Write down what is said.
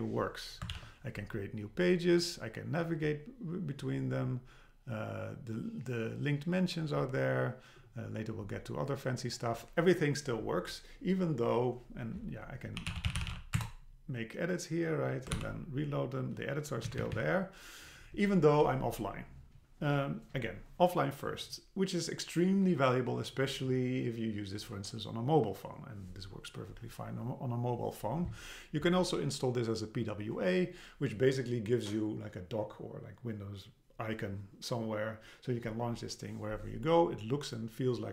works. I can create new pages, I can navigate between them, the linked mentions are there, later we'll get to other fancy stuff. Everything still works, even though, and yeah, I can make edits here, right, and then reload them. The edits are still there, even though I'm offline. Again, offline first, which is extremely valuable, especially if you use this, for instance, on a mobile phone, and this works perfectly fine on a mobile phone. You can also install this as a PWA, which basically gives you like a dock or like Windows icon somewhere, so you can launch this thing wherever you go. It looks and feels like